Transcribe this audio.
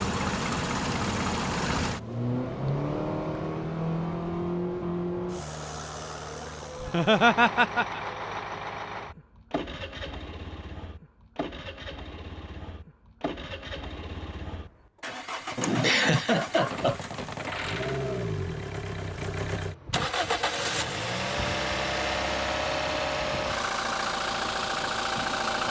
(no speech)